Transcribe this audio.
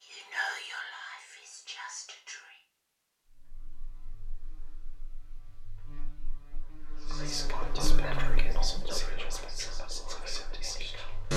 You know your life is just a dream. Please God,